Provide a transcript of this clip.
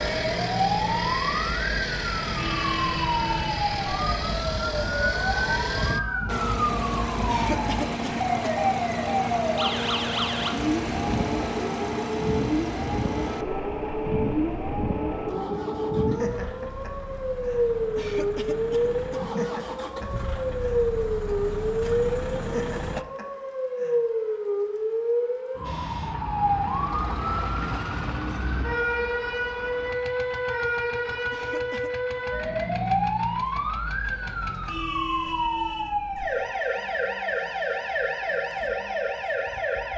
(no speech)